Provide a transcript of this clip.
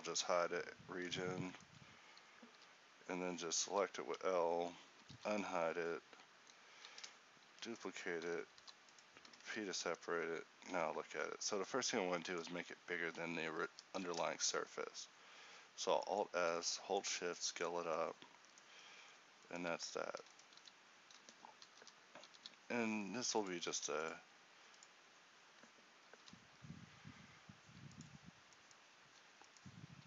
just hide it, region, and then just select it with L, unhide it, duplicate it, P to separate it. Now look at it. So the first thing I want to do is make it bigger than the underlying surface. So Alt S, hold Shift, scale it up, and that's that. And this will be just a